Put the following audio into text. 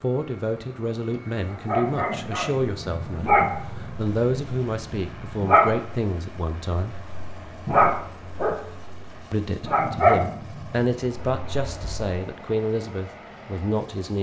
4 devoted, resolute men can do much, assure yourself, madam, and those of whom I speak performed great things at one time. Did it to him, and it is but just to say that Queen Elizabeth was not his niece.